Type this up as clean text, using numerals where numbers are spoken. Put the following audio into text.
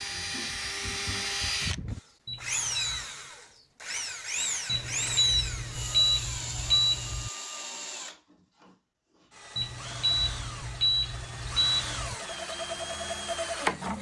(no speech)